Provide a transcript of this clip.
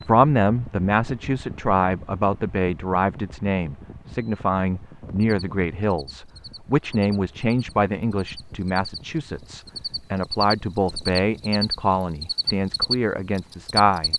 From them, the Massachusetts tribe about the bay derived its name, signifying near the Great Hills, which name was changed by the English to Massachusetts and applied to both bay and colony. Stands clear against the sky